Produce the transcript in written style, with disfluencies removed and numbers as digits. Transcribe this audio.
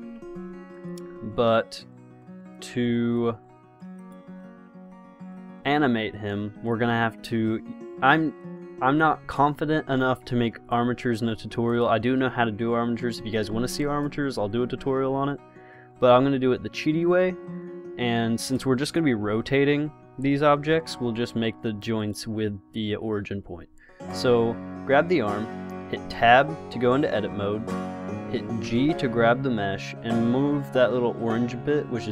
But to animate him, we're gonna have to... I'm not confident enough to make armatures in a tutorial. I do know how to do armatures. If you guys want to see armatures, I'll do a tutorial on it. But I'm gonna do it the cheaty way. And since we're just gonna be rotating these objects, we'll just make the joints with the origin point. So grab the arm, hit tab to go into edit mode, hit G to grab the mesh, and move that little orange bit, which is